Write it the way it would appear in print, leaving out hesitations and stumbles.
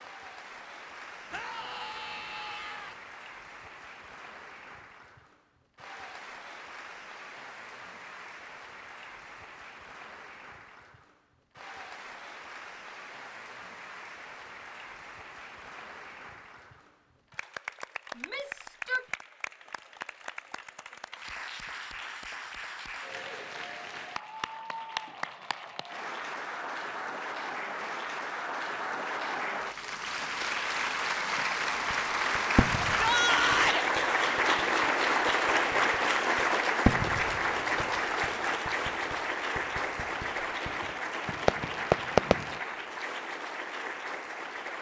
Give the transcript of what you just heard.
(no speech)